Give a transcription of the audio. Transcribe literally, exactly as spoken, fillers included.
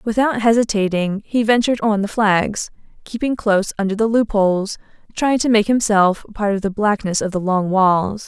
Without hesitating, he ventured on the flags, keeping close under the loopholes, trying to make himself part of the blackness of the long walls.